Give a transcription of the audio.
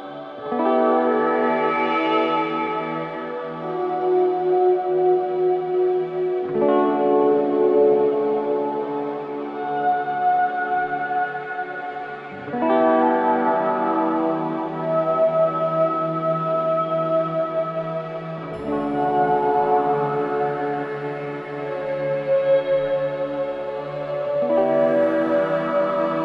(no speech)